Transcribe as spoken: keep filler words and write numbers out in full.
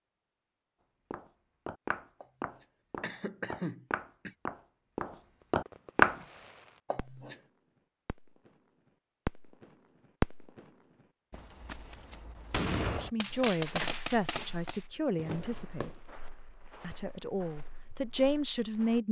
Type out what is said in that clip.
Me joy of the success which I securely anticipate. Matter at all that James should have made